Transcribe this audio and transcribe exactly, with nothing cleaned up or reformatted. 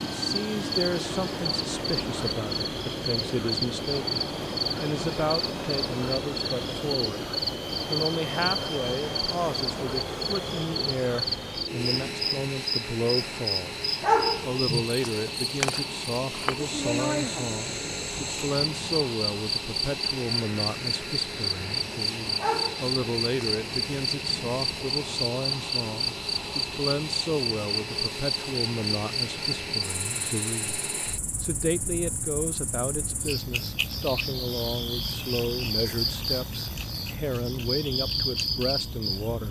sees there is something suspicious about it, but thinks it is mistaken, and is about to take another step forward. When only halfway, it pauses with a flick in the air, and the next moment the blow falls. A little later it begins its soft little song song, which blends so well with the perpetual monotonous whispering of the leaves. A little later it begins its soft little sawing song, which blends so well with the perpetual monotonous whispering of the leaves. Sedately it goes about its business, stalking along with slow, measured steps, heron wading up to its breast in the water.